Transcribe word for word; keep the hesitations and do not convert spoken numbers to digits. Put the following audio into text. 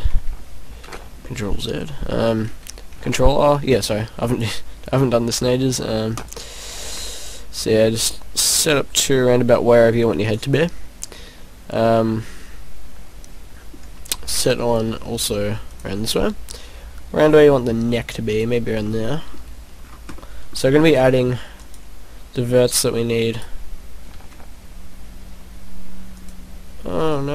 Control Z. Um, Control R. Yeah, sorry, I haven't I haven't done this in ages. Um, so yeah, just set up to around about wherever you want your head to be. Um, set on also around this way. Around where you want the neck to be, maybe around there. So we're going to be adding the verts that we need. Oh no.